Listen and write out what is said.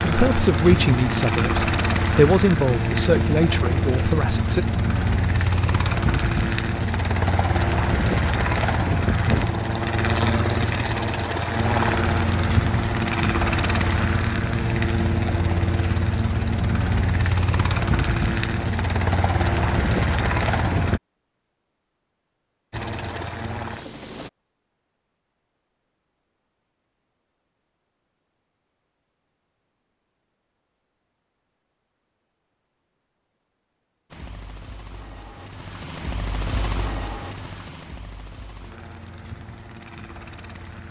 The purpose of reaching these suburbs, there was involved the circulatory or thoracic system.